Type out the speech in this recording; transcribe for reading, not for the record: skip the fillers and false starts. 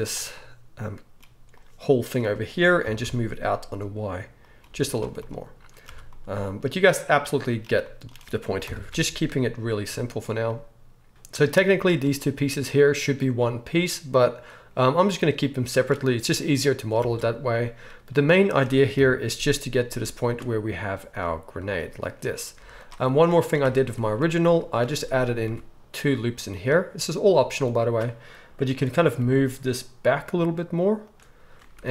this whole thing over here and just move it out on the Y just a little bit more. But you guys absolutely get the point here. Just keeping it really simple for now. So technically these two pieces here should be one piece, but I'm just going to keep them separately. It's just easier to model it that way. But the main idea here is just to get to this point where we have our grenade like this. One more thing I did with my original, I just added in 2 loops in here. This is all optional, by the way, but you can kind of move this back a little bit more.